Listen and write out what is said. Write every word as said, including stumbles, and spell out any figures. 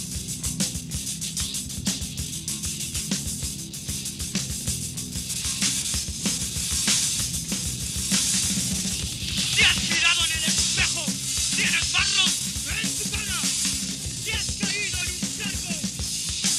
(no speech)